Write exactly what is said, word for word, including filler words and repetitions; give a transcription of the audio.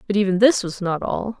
But even this was not all.